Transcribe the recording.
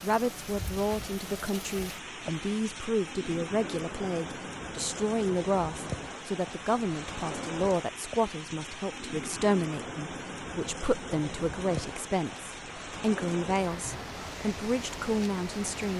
Rabbits were brought into the country, and these proved to be a regular plague, destroying the grass, so that the government passed a law that squatters must help to exterminate them, which put them to a great expense. In Green Vales, and bridged cool mountain streams,